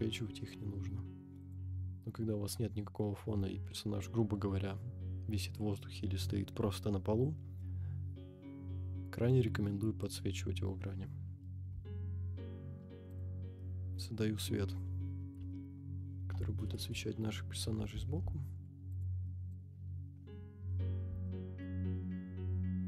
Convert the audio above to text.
Скетчивать их не нужно. Но когда у вас нет никакого фона и персонаж, грубо говоря, висит в воздухе или стоит просто на полу, крайне рекомендую подсвечивать его грани. Создаю свет, который будет освещать наших персонажей сбоку.